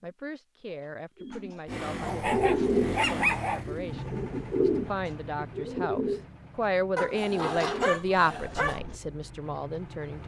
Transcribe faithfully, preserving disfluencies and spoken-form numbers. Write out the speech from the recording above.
My first care, after putting myself under operation, was to find the doctor's house. Inquire whether Annie would like to go to the opera tonight, said Mister Malden, turning